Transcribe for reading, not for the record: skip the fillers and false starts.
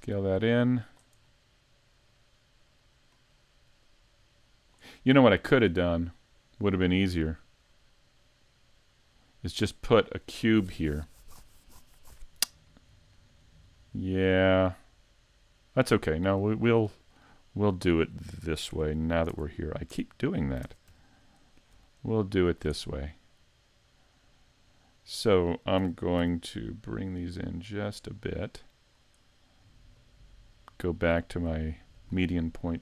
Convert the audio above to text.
Scale that in. You know what I could have done? Would have been easier. Is just put a cube here. Yeah. That's okay. No, we'll do it this way now that we're here. I keep doing that. We'll do it this way. So I'm going to bring these in just a bit. Go back to my median point